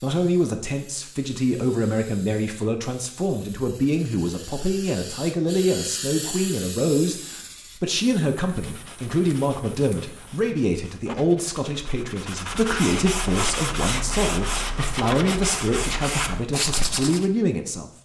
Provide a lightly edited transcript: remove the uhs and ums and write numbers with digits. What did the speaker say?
Not only was the tense, fidgety, over-American Mary Fuller transformed into a being who was a poppy and a tiger lily and a snow queen and a rose, but she and her company, including Mark McDermott, radiated the old Scottish patriotism, the creative force of one soul, the flowering of the spirit which had the habit of perpetually renewing itself.